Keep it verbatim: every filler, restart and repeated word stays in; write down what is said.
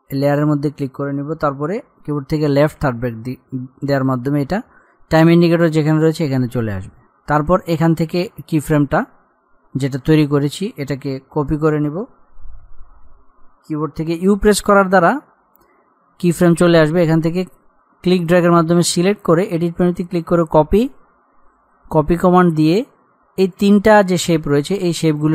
লেয়ারের মধ্যে ক্লিক করে নিব তারপরে কিবোর্ড থেকে লেফট থার্ড ব্রেক দেওয়ার মাধ্যমে এটা টাইম ইন্ডিকেটর যেখানে রয়েছে এখানে চলে আসবে তারপর এখান থেকে কি ফ্রেমটা যেটা তৈরি করেছি এটাকে কপি করে নিব কিবোর্ড থেকে ইউ প্রেস করার দ্বারা কি ফ্রেম চলে আসবে এখান থেকে ক্লিক ড্র্যাগের মাধ্যমে সিলেক্ট করে এডিট মেনুতে ক্লিক করে কপি কপি কমান্ড দিয়ে এই তিনটা যে শেপ রয়েছে এই শেপগুলো